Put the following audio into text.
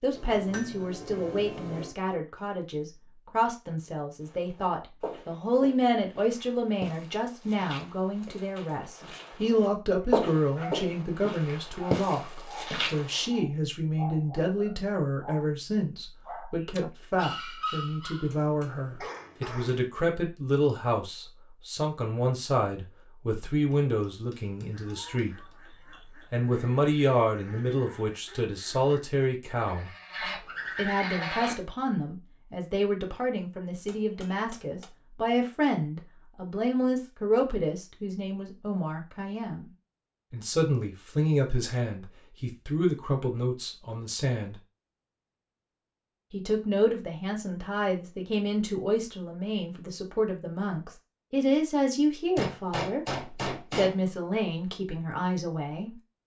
Those peasants who were still awake in their scattered cottages crossed themselves as they thought, "The holy men at Oyster-le-Main are just now going to their rest." He locked up his girl and chained the governess to a rock, where she has remained in deadly terror ever since, but kept fat for me to devour her. It was a decrepit little house, sunk on one side, with 3 windows looking into the street, and with a muddy yard in the middle of which stood a solitary cow. It had been pressed upon them, as they were departing from the city of Damascus, by a friend, a blameless chiropodist whose name was Omar Khayyam. And suddenly, flinging up his hand, he threw the crumpled notes on the sand. He took note of the handsome tithes that came into Oyster-le-Main for the support of the monks. "It is as you hear, father," said Miss Elaine, keeping her eyes away.